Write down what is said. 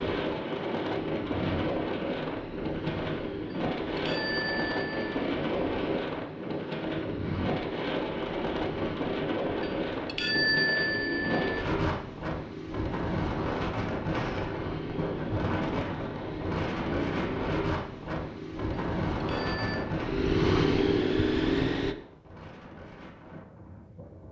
(no speech)